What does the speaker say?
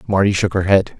Marty shook her head.